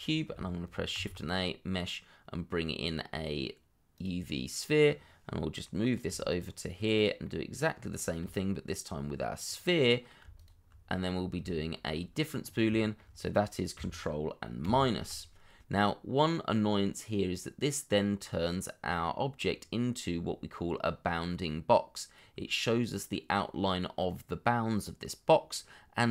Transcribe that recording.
cube, and I'm going to press Shift and A, mesh, and bring in a UV sphere, and we'll just move this over to here and do exactly the same thing, but this time with our sphere, and then we'll be doing a difference boolean, so that is control and minus. Now, one annoyance here is that this then turns our object into what we call a bounding box. It shows us the outline of the bounds of this box, and